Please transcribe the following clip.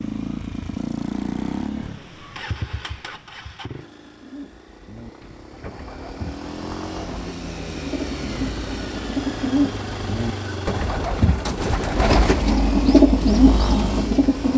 (no speech)